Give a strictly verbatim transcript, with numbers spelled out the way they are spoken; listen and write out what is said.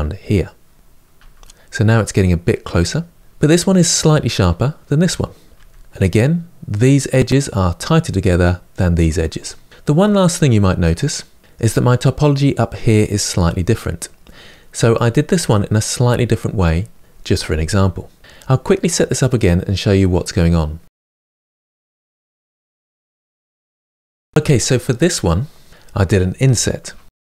here. So now it's getting a bit closer, but this one is slightly sharper than this one. And again, these edges are tighter together than these edges. The one last thing you might notice is that my topology up here is slightly different. So I did this one in a slightly different way, just for an example. I'll quickly set this up again and show you what's going on. Okay, so for this one, I did an inset.